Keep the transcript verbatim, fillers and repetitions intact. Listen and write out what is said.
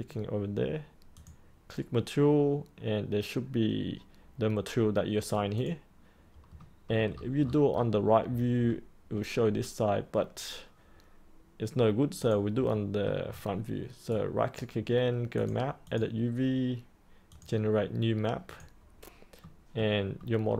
Clicking over there, click material, and there should be the material that you assign here. And if you do it on the right view, it will show this side, but it's no good, so we do on the front view. So right click again, go map, edit U V, generate new map, and your model